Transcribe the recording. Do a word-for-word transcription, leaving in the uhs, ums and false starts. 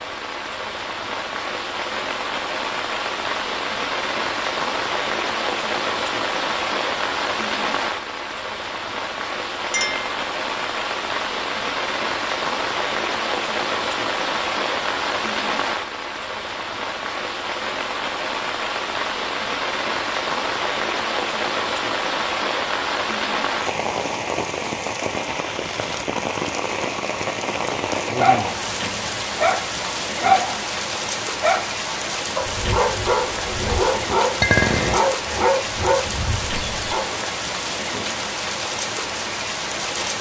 (no speech)